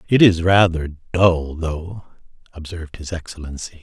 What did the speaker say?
"It is rather dull, though," observed His Excellency.